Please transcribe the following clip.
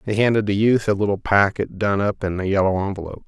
They handed the youth a little packet done up in a yellow envelope.